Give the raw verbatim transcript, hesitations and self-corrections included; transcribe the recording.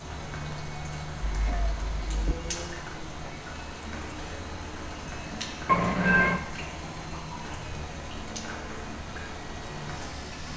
(no speech)